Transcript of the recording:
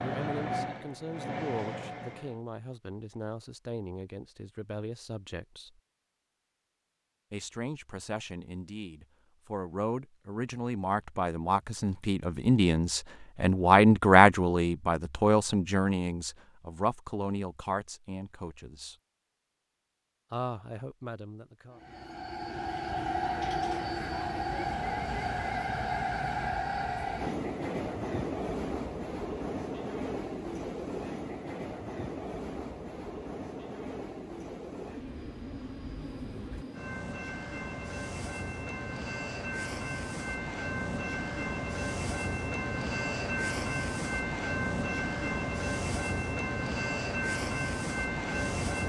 Your Eminence, it concerns the war which the king, my husband, is now sustaining against his rebellious subjects. A strange procession indeed, for a road originally marked by the moccasined feet of Indians and widened gradually by the toilsome journeyings of rough colonial carts and coaches. Ah, I hope, madam, that the cart...